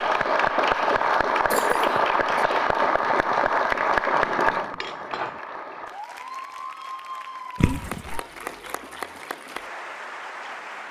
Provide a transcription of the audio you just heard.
(no speech)